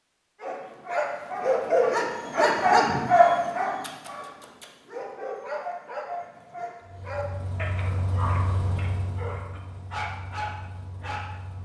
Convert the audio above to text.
(no speech)